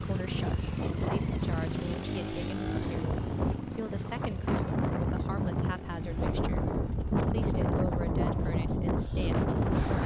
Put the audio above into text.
corner shut, place the jars from which he had taken his materials, filled a second crucible with a harmless haphazard mixture, and placed it over a dead furnace in a stand.